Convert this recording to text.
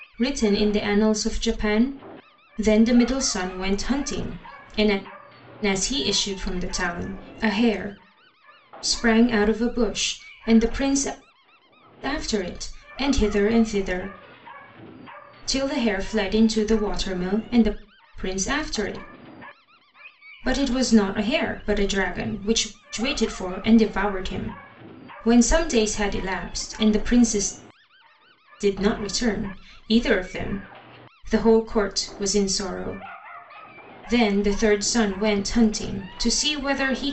written in the annals of Japan. Then the middle son went hunting, and as he issued from the town, a hare sprang out of a bush, and the prince after it, and hither and thither, till the hare fled into the watermill, and the prince after it. But it was not a hare, but a dragon, which waited for and devoured him. When some days had elapsed, and the princes did not return, either of them, the whole court was in sorrow. Then the third son went hunting, to see whether he